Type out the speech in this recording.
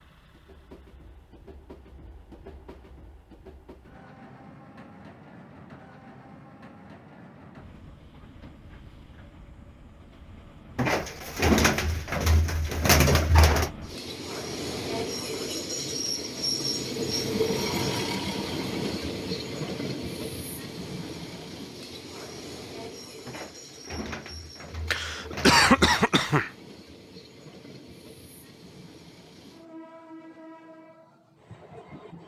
(no speech)